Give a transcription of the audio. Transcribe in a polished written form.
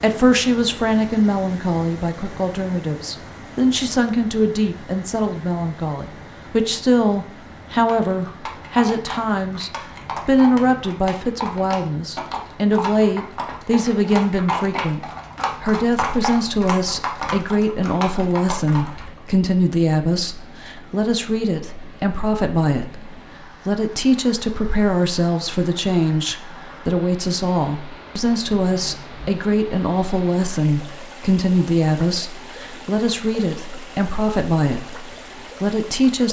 At first she was frantic and melancholy by quick alternatives. Then she sunk into a deep and settled melancholy, which still, however, has at times been interrupted by fits of wildness, and of late these have again been frequent. Her death presents to us a great and awful lesson, continued the abbess. Let us read it and profit by it. Let it teach us to prepare ourselves for the change that awaits us all. It presents to us a great and awful lesson, continued the abbess. Let us read it and profit by it. Let it teach us